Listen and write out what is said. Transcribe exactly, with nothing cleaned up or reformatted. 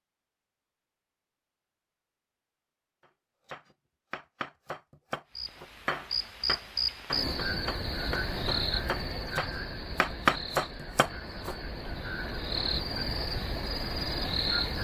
(no speech)